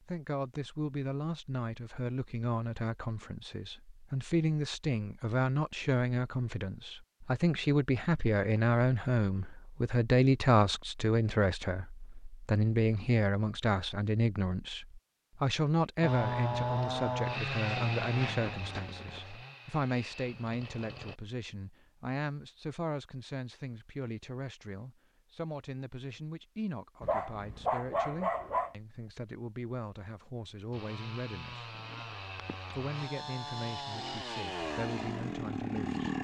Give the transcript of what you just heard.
Thank God this will be the last night of her looking on at our conferences, and feeling the sting of our not showing our confidence. I think she would be happier in our own home, with her daily tasks to interest her, than in being here amongst us and in ignorance. I shall not ever enter on the subject with her under any circumstances. If I may state my intellectual position, I am, so far as concerns things purely terrestrial, somewhat in the position which Enoch occupied spiritually. Thinks that it will be well to have horses always in readiness, for when we get the information which we seek, there will be no time to lose.